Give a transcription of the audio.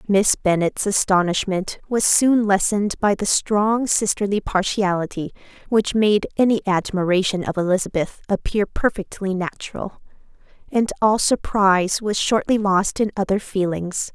Miss Bennet's astonishment was soon lessened by the strong sisterly partiality which made any admiration of Elizabeth appear perfectly natural, and all surprise was shortly lost in other feelings.